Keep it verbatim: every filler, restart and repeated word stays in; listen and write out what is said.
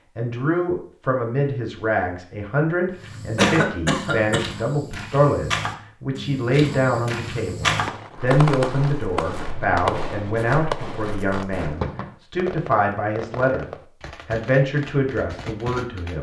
and drew from amid his rags a hundred and fifty Spanish double pistoles, which he laid down on the table. Then he opened the door, bowed, and went out before the young man, stupefied by his letter, had ventured to address a word to him.